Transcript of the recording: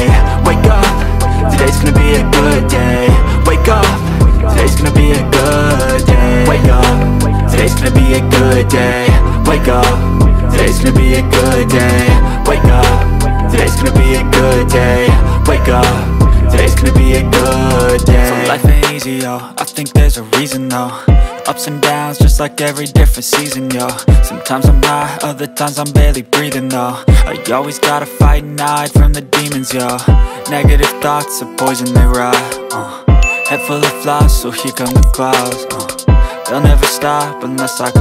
Wake up, today's gonna be a good day. Wake up, today's gonna be a good day. Wake up, today's gonna be a good day. Wake up, today's gonna be a good day. Wake up, today's gonna be a good day. Wake up, today's gonna be a good day. So life ain't easy, yo, I think there's a reason though. Ups and downs, just like every different season, yo. Sometimes I'm high, other times I'm barely breathing, though. I always gotta fight and hide from the demons, yo. Negative thoughts are poison, they rot. Head full of flies, so here come the clouds. They'll never stop unless I